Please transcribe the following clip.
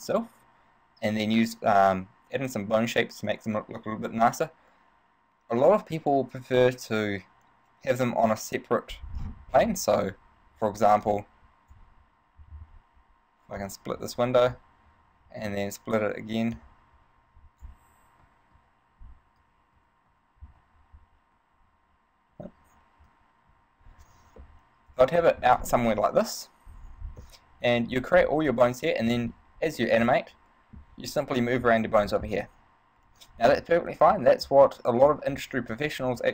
itself, and then use add in some bone shapes to make them look a little bit nicer. A lot of people prefer to have them on a separate plane, so for example, if I can split this window and then split it again, I'd have it out somewhere like this, and you create all your bones here, and then as you animate, you simply move around your bones over here. Now that's perfectly fine. That's what a lot of industry professionals